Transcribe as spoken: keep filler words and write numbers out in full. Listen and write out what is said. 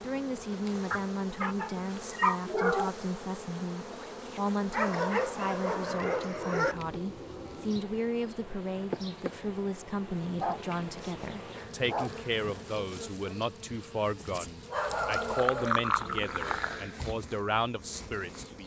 During this evening Madame Montoni danced, laughed, and talked incessantly, while Montoni, silent, reserved, and somewhat haughty, seemed weary of the parade and of the frivolous company it had drawn together. Taking care of those who were not too far gone, I called the men together and caused a round of spirits to be